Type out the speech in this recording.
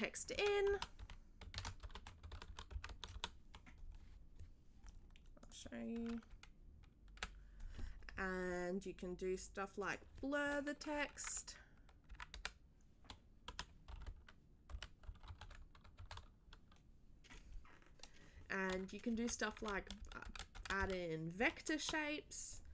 text in. I'll show you. And you can do stuff like blur the text. And you can do stuff like add in vector shapes.